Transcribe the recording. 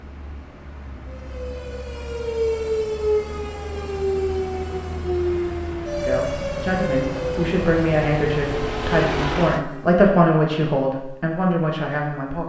Girl, gentlemen who should bring me a handkerchief tied with a horn, like that one in which you hold, and one in which I have in my pocket.